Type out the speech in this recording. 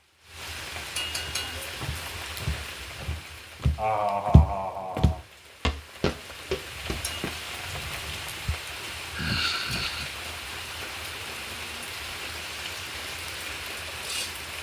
(no speech)